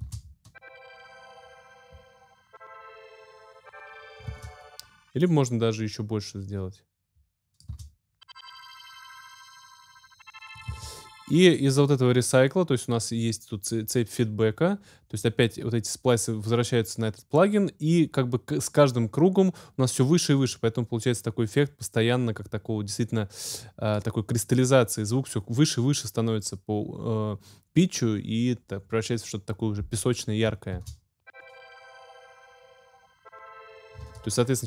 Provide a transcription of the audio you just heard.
Или можно даже еще больше сделать. И из-за вот этого ресайкла, то есть у нас есть тут цепь фидбэка, то есть опять вот эти сплайсы возвращаются на этот плагин, и как бы с каждым кругом у нас все выше и выше, поэтому получается такой эффект постоянно, как такого действительно такой кристаллизации. Звук все выше и выше становится по питчу и превращается в что-то такое уже песочное, яркое. То есть, соответственно,